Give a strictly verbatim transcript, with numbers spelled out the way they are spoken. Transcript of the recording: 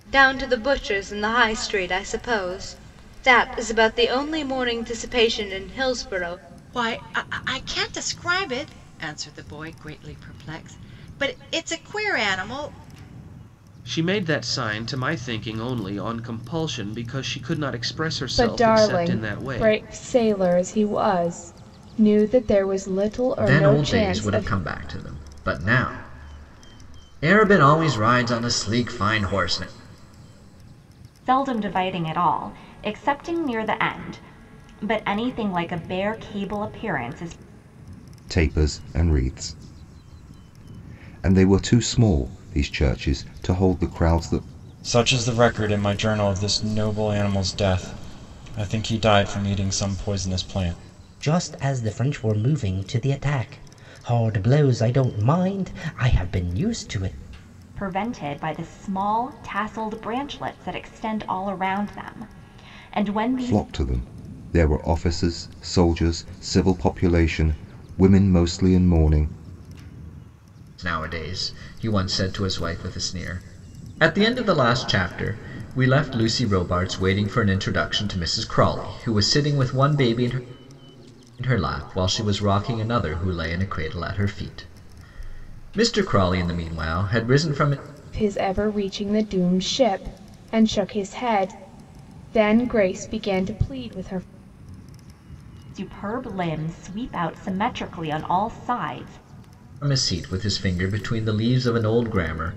Down to the butcher's in the High Street, I suppose. That is about the only morning dissipation in Hillsboro." "Why, I, I can't describe it," answered the boy, greatly perplexed, "but it's a queer animal." She made that sign, to my thinking only, on compulsion, because she could not express herself but darling, except in that way. Brave sailor as he was, knew that there was little or then no old chance days would have of... come back to them. But now, Arobin always rides on a sleek, fine horse now. Seldom dividing at all, excepting near the end. But anything like a bare cable appearance is... Tapers and wreaths. And they were too small, these churches, to hold the crowds that... Such is the record in my journal of this noble animal's death. I think he died from eating some poisonous plant. Just as the French were moving to the attack. Hard blows I don't mind, I have been used to it. Prevented by the small, tasseled branchlets that extend all around them. And when these... flocked to them. There were officers, soldiers, civil population, women mostly in mourning. Nowadays, he once said to his wife with a sneer. At the end of the last chapter, we left Lucy Robarts waiting for an introduction to Missus Crawley, who was sitting with one baby in her, in her lap while she was rocking another who lay in a cradle at her feet. Mister Crawley, in the meanwhile, had risen from his ever reaching the doomed ship, and shook his head. Then Grace began to plead with her. Superb limbs sweep out symmetrically on all sides. From his seat with his finger between the leaves of an old grammar,